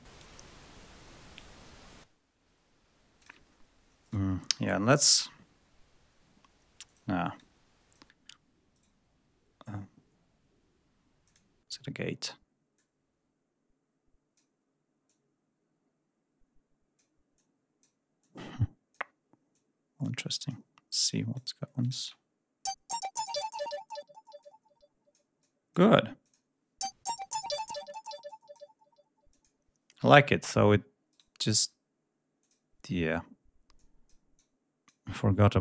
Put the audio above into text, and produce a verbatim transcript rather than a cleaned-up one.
Mm, yeah, and let's... Nah. Uh, is it a gate? Oh, interesting. Let's see what happens. Good. I like it. So it just, yeah. I forgot